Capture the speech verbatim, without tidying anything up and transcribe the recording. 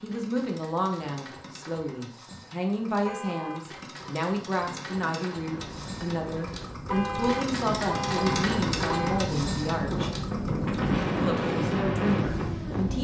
He was moving along now, slowly, hanging by his hands. Now he grasped an ivy root, another, and pulled himself up to his knees on the molding of the arch. Philip was no dreamer, and he